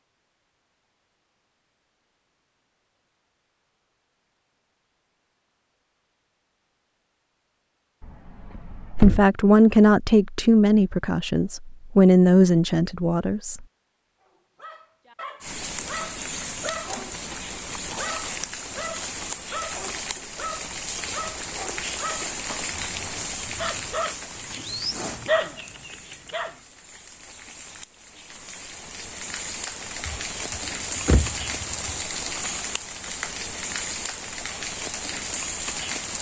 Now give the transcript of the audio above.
In fact, one cannot take too many precautions when in those enchanted waters.